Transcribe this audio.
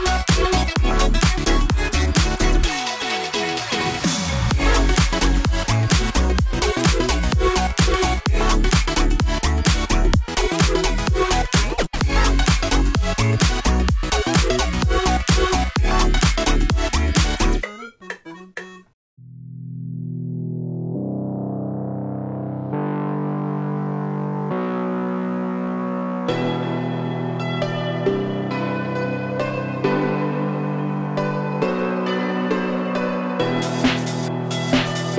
(no speech)